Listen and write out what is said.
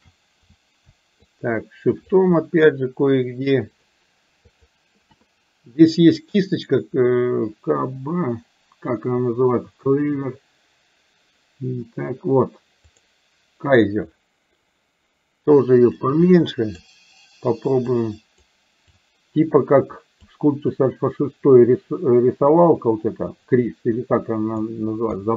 Так, шрифтом опять же кое-где. Здесь есть кисточка КБ, как она называется, клеймер. Так вот, Кайзер. Тоже ее поменьше. Попробуем. Типа как Скульптус Альфа 6 рисовалка, вот эта Крис, или как она называется.